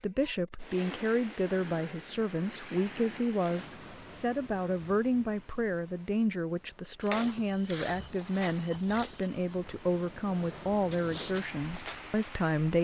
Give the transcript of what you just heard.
The bishop, being carried thither by his servants, weak as he was, set about averting by prayer the danger which the strong hands of active men had not been able to overcome with all their exertions. Lifetime they